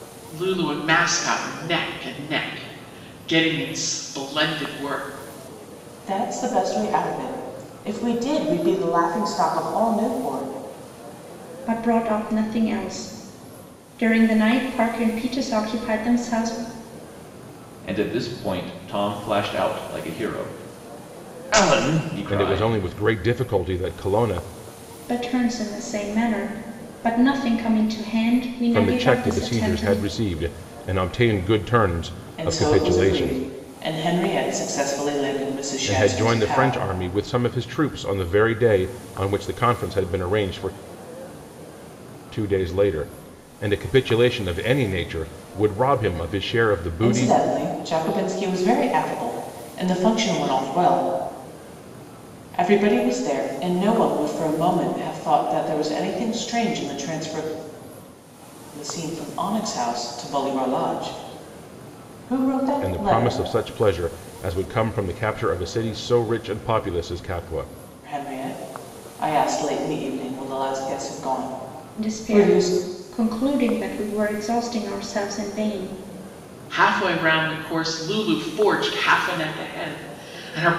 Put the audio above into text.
Lulu and Mascot were neck and neck, getting in splendid work. That's the best way out of it. If we did, we'd be the laughingstock of all Newport. I brought up nothing else. During the night, Parker and Peaches occupied themselves. And at this point, Tom flashed out like a hero. Alan, he cried. And it was only with great difficulty that Kelowna, but turns in the same manner. But nothing coming to hand, we from the check the besiegers had received and obtained good terms of capitulation. And Henry had successfully landed Mrs. Shaftesbury's and had joined the French army with some of his troops on the very day on which the conference had been arranged for 2 days later. And a capitulation of any nature would rob him of his share of the booty. Incidentally, Jakubinski was very affable, and the function went off well. Everybody was there, and no one would for a moment have thought that there was anything strange in the transfer of the scene from Onyx House to Bolivar Lodge. Who wrote that and the letter? Promise of such pleasure as would come from the capture of a city so rich and populous as Capua. Henriette, I asked late in the evening when the last guests had gone. Despair, concluding that we were exhausting ourselves in vain. Halfway round the course, Lulu forged half a neck ahead, and her